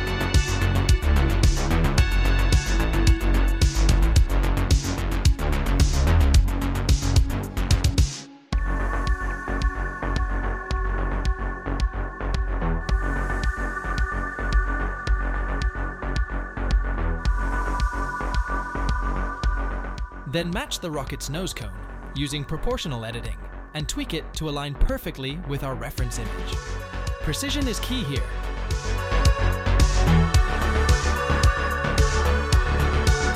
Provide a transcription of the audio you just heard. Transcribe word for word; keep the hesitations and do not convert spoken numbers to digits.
Then match the rocket's nose cone using proportional editing and tweak it to align perfectly with our reference image. Precision is key here.